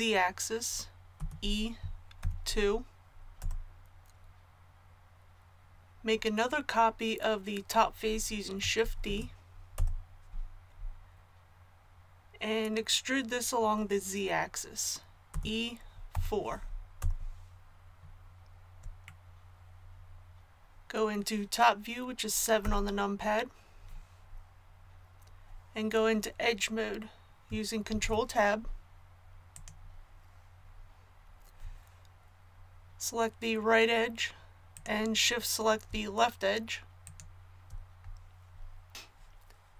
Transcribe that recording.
z-axis, E2. Make another copy of the top face using Shift-D. And extrude this along the z-axis, E4. Go into top view, which is 7 on the numpad, and go into edge mode using Control-Tab. Select the right edge and Shift select the left edge.